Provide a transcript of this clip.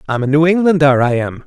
I'm a New Englander, I am.